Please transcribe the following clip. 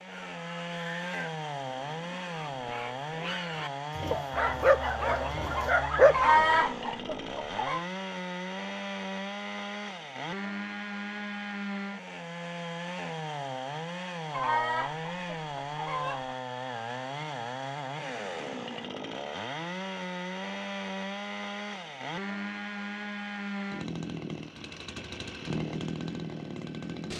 (no speech)